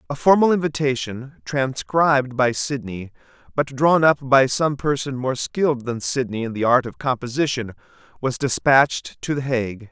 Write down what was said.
A formal invitation, transcribed by Sidney, but drawn up by some person more skilled than Sidney in the art of composition, was dispatched to The Hague.